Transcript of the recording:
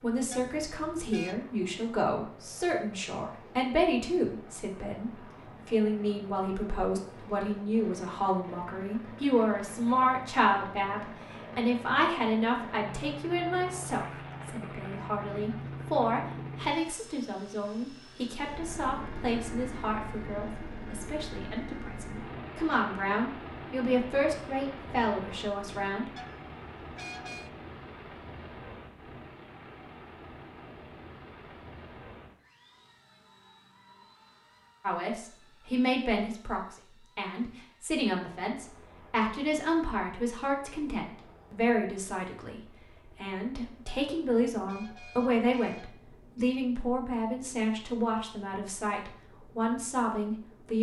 "When the circus comes here, you shall go, certain sure, and Betty too," said Ben, feeling mean while he proposed what he knew was a hollow mockery. "You are a smart child, Bab, and if I had enough, I'd take you in myself," said Billy heartily, for, having sisters of his own, he kept a soft place in his heart for girls, especially enterprising. "Come on, Brown, you'll be a first-rate fellow to show us round." Prowess, he made Ben his proxy, and, sitting on the fence, acted as umpire to his heart's content, very decidedly, and, taking Billy's arm, away they went, leaving poor Bab and Sanch to watch them out of sight, one sobbing,